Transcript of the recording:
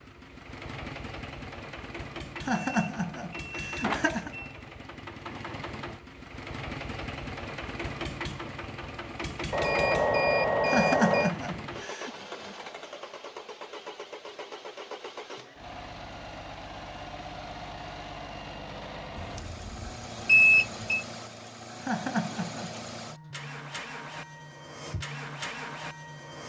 (no speech)